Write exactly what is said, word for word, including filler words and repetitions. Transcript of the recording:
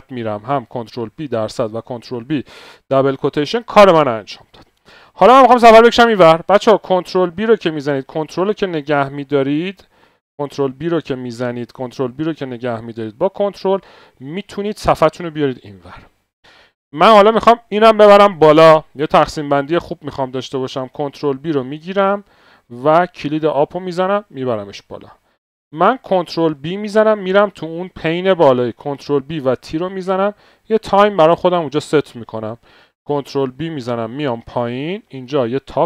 میرم هم کنترل پی درصد و کنترل بی دابل کوتیشن کار من انجام داد. حالا من میخوام سفر بکشم اینور. بچه‌ها کنترل بی رو که میزنید، کنترل که نگه میدارید، کنترل بی رو که میزنید، کنترل بی رو که نگه میدارید، با کنترل میتونید صفحتون رو بیارید اینور. من حالا میخوام اینم ببرم بالا، یه تقسیم بندی خوب میخوام داشته باشم. کنترل بی رو میگیرم و کلید آپ رو میزنم میبرمش بالا. من کنترل بی میزنم میرم تو اون پین بالایی، کنترل بی و تی رو میزنم، یه تایم برای خودم اونجا ست میکنم. کنترل بی میزنم میام پایین، اینجا یه تاپ